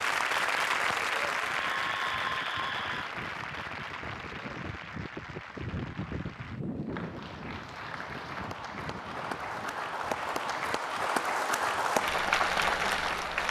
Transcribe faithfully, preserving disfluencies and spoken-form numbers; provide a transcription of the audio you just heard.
(no speech)